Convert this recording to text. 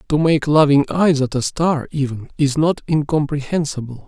To make loving eyes at a star even is not incomprehensible.